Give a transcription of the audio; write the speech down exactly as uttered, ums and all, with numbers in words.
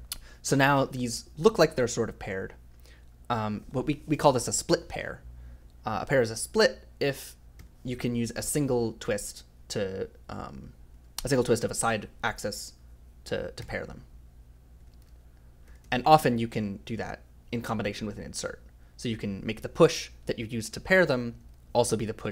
So now these look like they're sort of paired. Um, what we, we call this a split pair. Uh, a pair is a split if you can use a single twist to um, a single twist of a side axis to, to pair them. And often you can do that in combination with an insert. So you can make the push that you use to pair them also be the push